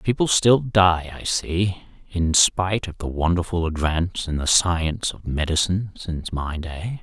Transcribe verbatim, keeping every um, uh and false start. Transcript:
People still die, I see, in spite of the wonderful advance in the science of medicine since my day.